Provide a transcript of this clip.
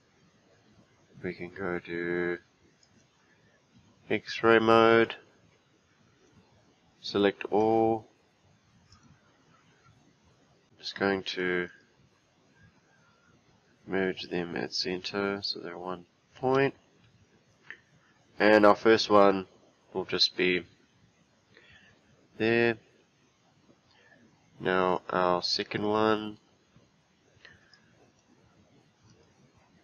We can go to X-ray mode, select all. Just going to merge them at center so they're 1 point. And our first one will just be there. Now our second one,